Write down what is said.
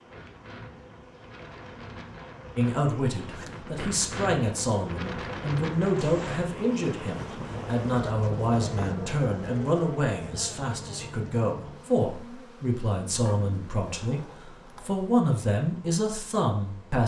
Being outwitted, that he sprang at Solomon, and would no doubt have injured him, had not our wise man turned and run away as fast as he could go. For, replied Solomon promptly, for one of them is a thumb